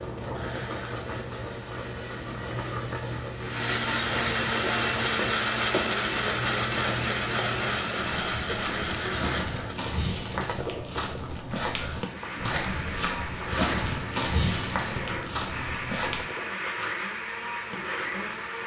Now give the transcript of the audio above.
(no speech)